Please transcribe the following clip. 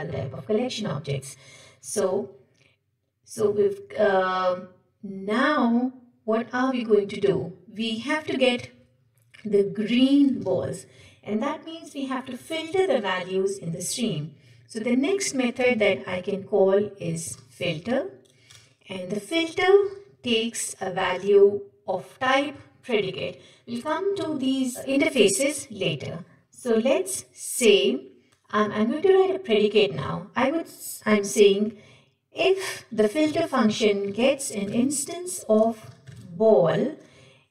type of collection objects. So we've now what are we going to do? We have to get the green balls, and that means we have to filter the values in the stream. So the next method that I can call is filter, and the filter takes a value of type predicate. We'll come to these interfaces later. So let's say I'm going to write a predicate now. I'm saying if the filter function gets an instance of ball